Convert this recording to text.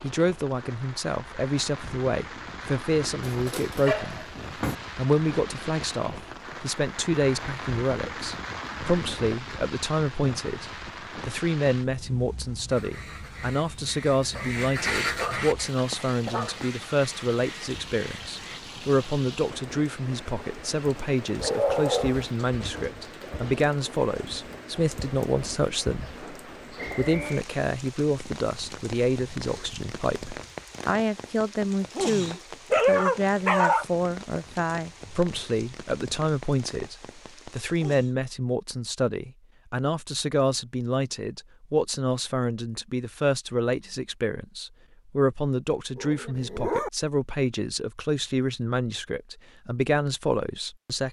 He drove the wagon himself every step of the way for fear something would get broken, and when we got to Flagstaff, he spent 2 days packing the relics. Promptly, at the time appointed, the three men met in Watson's study, and after cigars had been lighted, Watson asked Farrington to be the first to relate his experience, whereupon the doctor drew from his pocket several pages of closely written manuscript, and began as follows. Smith did not want to touch them. With infinite care he blew off the dust with the aid of his oxygen pipe. I have killed them with 2, but would rather have 4 or 5. Promptly, at the time appointed, the three men met in Watson's study, and after cigars had been lighted, Watson asked Farrington to be the first to relate his experience, whereupon the doctor drew from his pocket several pages of closely written manuscript, and began as follows.